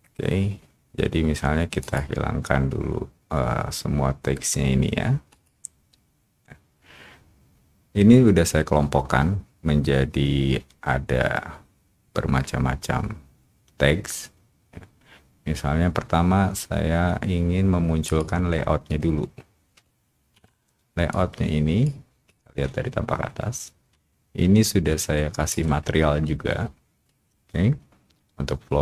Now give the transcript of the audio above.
Oke, jadi misalnya kita hilangkan dulu semua teksnya ini ya. Ini udah saya kelompokkan menjadi ada bermacam-macam teks. Misalnya pertama saya ingin memunculkan layoutnya dulu. Layoutnya ini, lihat dari tampak atas. Ini sudah saya kasih material juga. Oke, untuk flow